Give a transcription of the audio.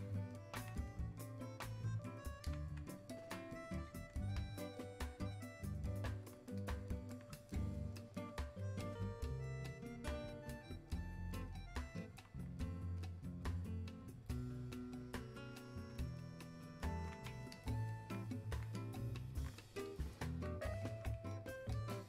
(no speech)